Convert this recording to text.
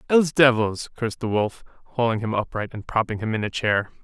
"Els devils!" cursed the wolf, hauling him upright and propping him in a chair.